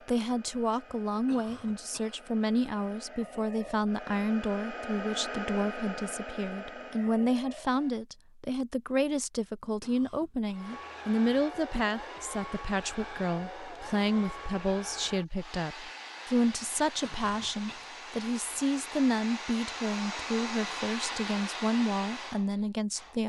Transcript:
They had to walk a long way and to search for many hours before they found the iron door through which the dwarf had disappeared. And when they had found it, they had the greatest difficulty in opening it. In the middle of the path sat the Patchwork Girl, playing with pebbles she had picked up. He flew into such a passion that he seized the nun, beat her, and threw her first against one wall and then against the other.